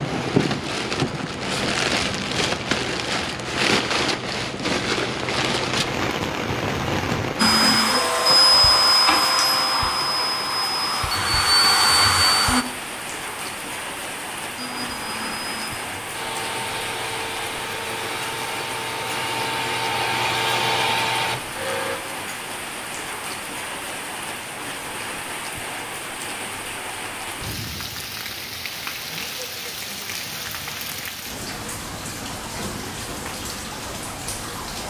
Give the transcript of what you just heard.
(no speech)